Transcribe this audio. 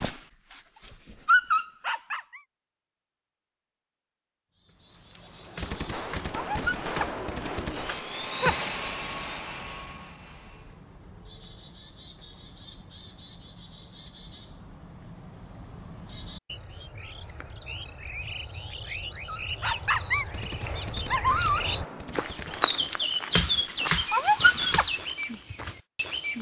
(no speech)